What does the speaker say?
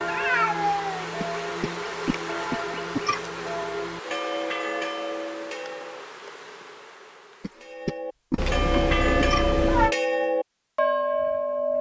(no speech)